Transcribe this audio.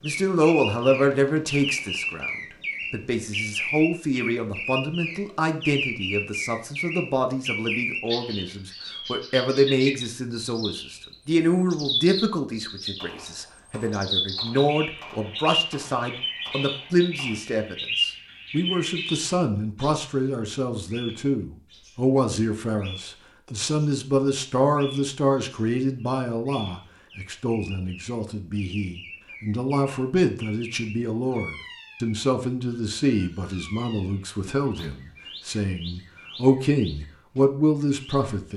Mr. Lowell, however, never takes this ground, but bases his whole theory on the fundamental identity of the substance of the bodies of living organisms wherever they may exist in the solar system. The innumerable difficulties which it raises have been either ignored or brushed aside on the flimsiest evidence. We worship the sun and prostrate ourselves there too. O Wazir Faris, the sun is but a star of the stars created by Allah, extolled and exalted be He, and Allah forbid that it should be a lord. Himself into the sea, but his Mamelukes withheld him, saying, O king, what will this prophet think?